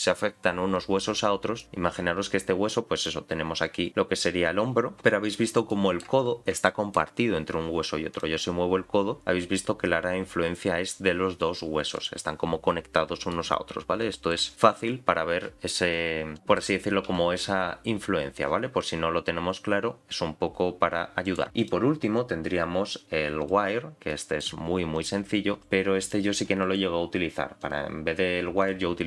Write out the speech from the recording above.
se afectan unos huesos a otros. Imaginaros que este hueso, pues eso, tenemos aquí lo que sería el hombro, pero habéis visto como el codo está compartido entre un hueso y otro. Yo si muevo el codo, habéis visto que el área de influencia es de los dos huesos, están como conectados unos a otros, ¿vale? Esto es fácil para ver ese, por así decirlo, como esa influencia, ¿vale? Por si no lo tenemos claro, es un poco para ayudar. Y por último tendríamos el wire, que este es muy sencillo, pero este yo sí que no lo llego a utilizar. En vez del wire yo utilizo